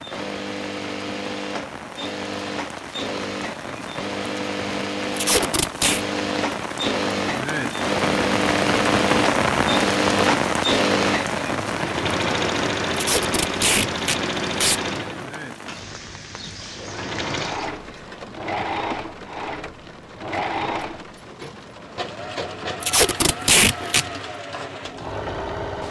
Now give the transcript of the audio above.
(no speech)